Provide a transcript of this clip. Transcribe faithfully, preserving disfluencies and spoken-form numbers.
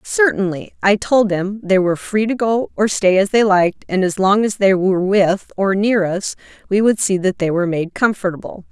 Certainly, I told them they were free to go or stay as they liked, and as long as they were with or near us, we would see that they were made comfortable.